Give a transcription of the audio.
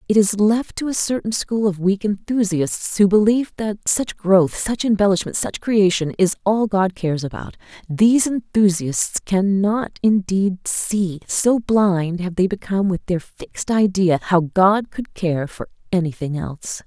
It is left to a certain school of weak enthusiasts who believe that such growth, such embellishment, such creation is all God cares about. These enthusiasts cannot indeed see. So blind have they become with their fixed idea how God could care for anything else.